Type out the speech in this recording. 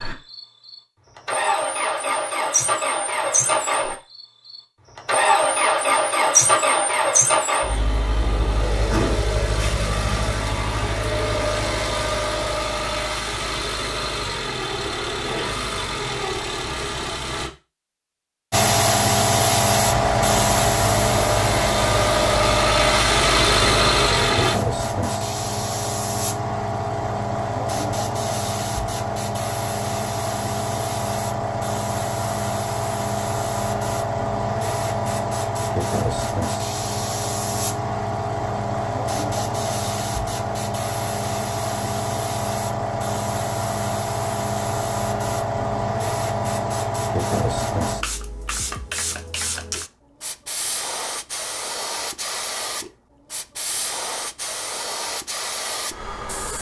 (no speech)